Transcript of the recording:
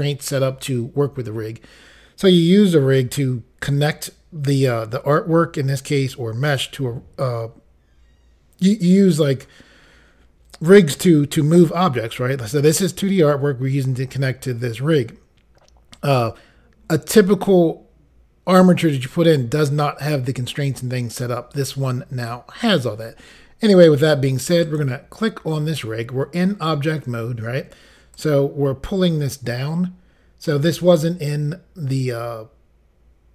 constraint set up to work with the rig. So you use the rig to connect the artwork in this case, or mesh to you use like rigs to move objects, right? So this is 2D artwork we're using to connect to this rig. A typical armature that you put in does not have the constraints and things set up. This one now has all that. Anyway, with that being said, we're going to click on this rig. We're in object mode, right? So we're pulling this down. So this wasn't in the